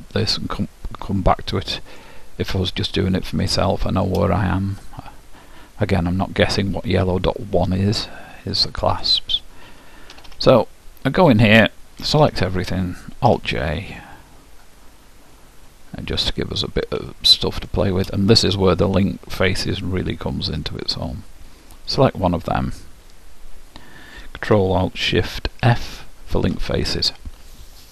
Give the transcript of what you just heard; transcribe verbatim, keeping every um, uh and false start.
this and come, come back to it if I was just doing it for myself. I know where I am. Again, I'm not guessing what yellow dot one is, is the clasps. So I go in here, select everything, Alt J, and just to give us a bit of stuff to play with, and this is where the link faces really comes into its own. Select one of them, Control Alt Shift F for link faces.